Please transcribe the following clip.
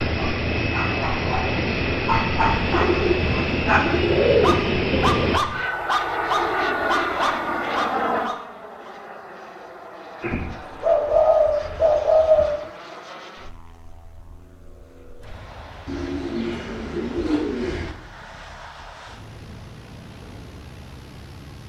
(no speech)